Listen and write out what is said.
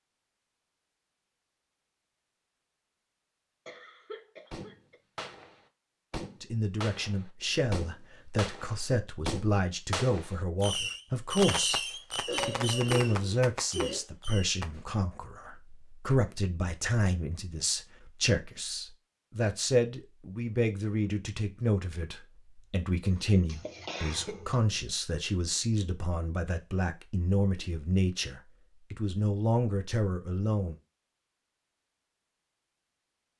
In the direction of Shell that Cosette was obliged to go for her water. Of course, it was the name of Xerxes, the Persian conqueror, corrupted by time into this Cherkis. That said, we beg the reader to take note of it, and we continue. She was conscious that she was seized upon by that black enormity of nature. It was no longer terror alone.